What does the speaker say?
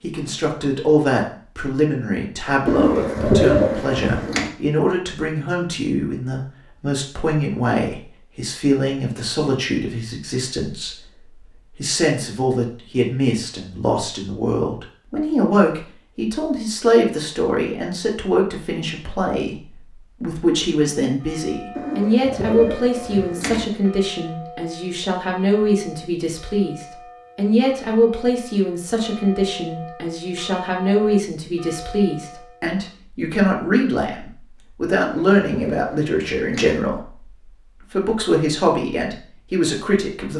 He constructed all that preliminary tableau of maternal pleasure in order to bring home to you in the most poignant way his feeling of the solitude of his existence, his sense of all that he had missed and lost in the world. When he awoke, he told his slave the story and set to work to finish a play, with which he was then busy. And yet I will place you in such a condition as you shall have no reason to be displeased. And yet I will place you in such a condition as you shall have no reason to be displeased. And you cannot read Lamb without learning about literature in general. For books were his hobby, and he was a critic of the